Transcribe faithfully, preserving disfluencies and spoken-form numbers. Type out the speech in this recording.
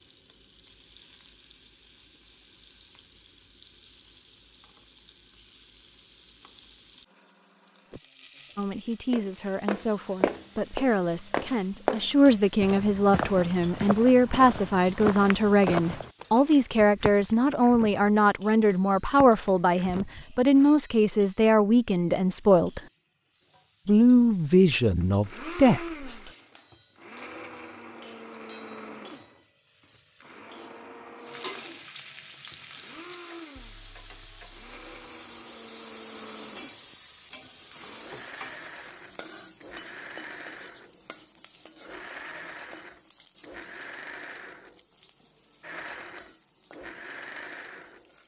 Moment he teases her and so forth, but Perillus, Kent, assures the king of his love toward him, and Lear, pacified, goes on to Regan. All these characters not only are not rendered more powerful by him, but in most cases they are weakened and spoilt. Blue vision of death.